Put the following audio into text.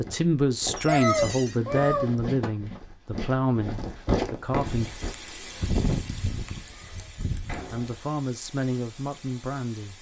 The timbers strain to hold the dead and the living, the ploughman, the carpenter, and the farmer's smelling of mutton brandy.